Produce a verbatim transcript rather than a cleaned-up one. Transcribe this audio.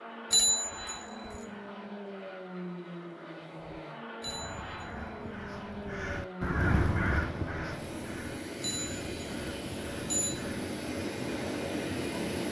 (no speech)